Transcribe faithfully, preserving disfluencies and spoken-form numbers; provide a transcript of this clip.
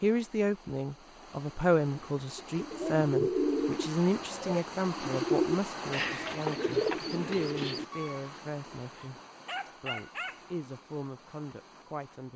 Here is the opening of a poem called A Street Sermon, which is an interesting example of what muscular Christianity can do in the sphere of verse making. Blank is a form of conduct quite under